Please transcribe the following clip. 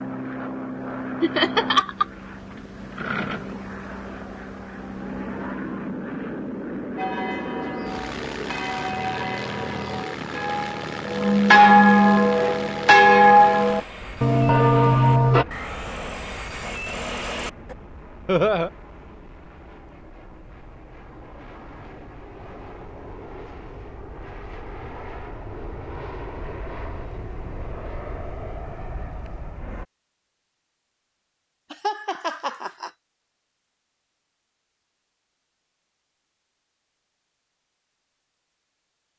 (no speech)